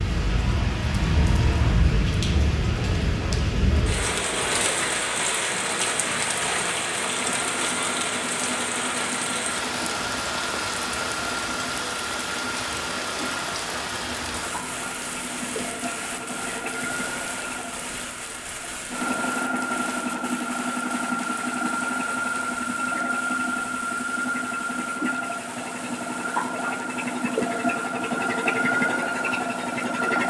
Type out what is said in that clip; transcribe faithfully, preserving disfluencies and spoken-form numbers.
(no speech)